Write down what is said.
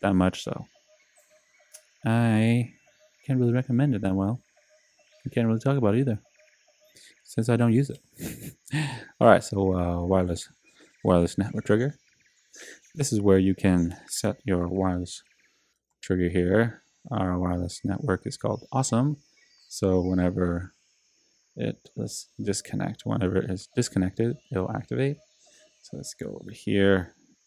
that much, so I can't really recommend it that well. I can't really talk about it either, since I don't use it. Alright, so wireless network trigger. This is where you can set your wireless trigger here. Our wireless network is called Awesome. So whenever it is disconnected, it'll activate. So let's go over here